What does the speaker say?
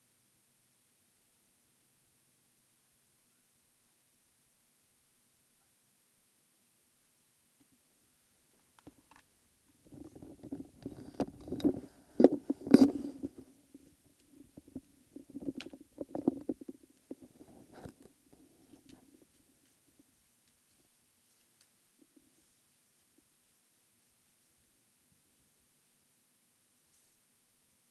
(no speech)